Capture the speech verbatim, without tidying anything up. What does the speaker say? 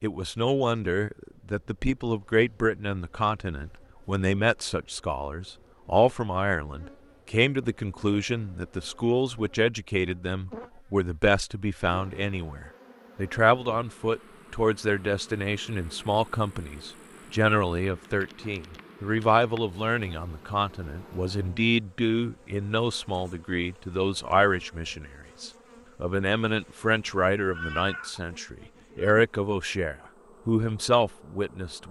It was no wonder that the people of Great Britain and the continent, when they met such scholars, all from Ireland, came to the conclusion that the schools which educated them were the best to be found anywhere. They traveled on foot towards their destination in small companies, generally of thirteen. The revival of learning on the continent was indeed due in no small degree to those Irish missionaries, of an eminent French writer of the ninth century, Eric of Auxerre, who himself witnessed